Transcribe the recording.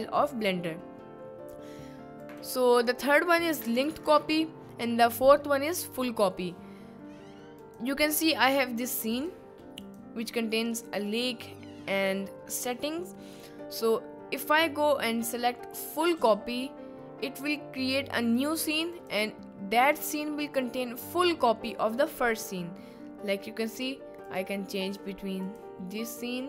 of Blender. So the third one is linked copy and the fourth one is full copy. You can see I have this scene which contains a lake and settings. So if I go and select full copy, it will create a new scene and that scene will contain full copy of the first scene. Like you can see, I can change between this scene